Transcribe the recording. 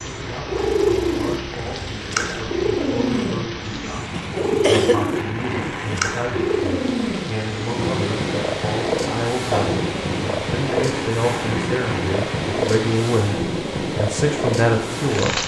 Radiating wind, and 6 from that of fuel.